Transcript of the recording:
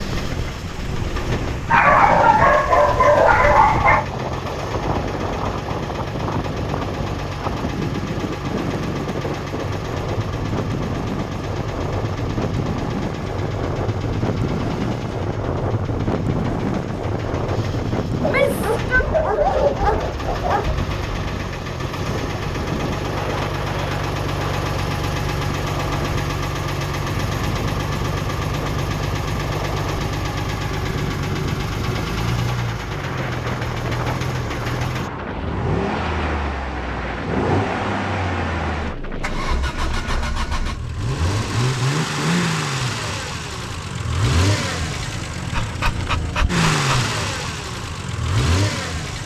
(no speech)